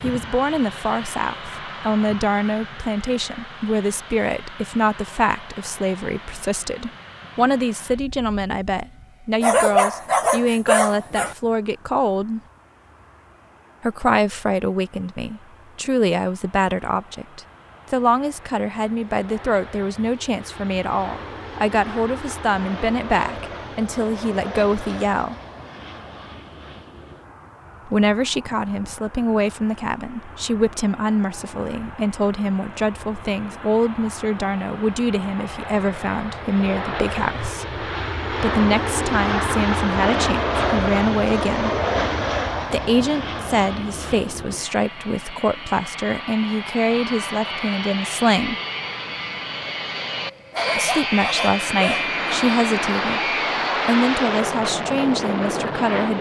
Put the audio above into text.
He was born in the far South, on the d'Arnaud plantation, where the spirit, if not the fact, of slavery persisted. One of these city gentlemen, I bet. Now you girls, you ain't gonna let that floor get cold. Her cry of fright awakened me. Truly, I was a battered object. So long as Cutter had me by the throat, there was no chance for me at all. I got hold of his thumb and bent it back, until he let go with a yell. Whenever she caught him slipping away from the cabin, she whipped him unmercifully and told him what dreadful things old Mr. d'Arnaud would do to him if he ever found him near the big house. But the next time Samson had a chance, he ran away again. The agent said his face was striped with court plaster and he carried his left hand in a sling. Sleep much last night, she hesitated, and then told us how strangely Mr. Cutter had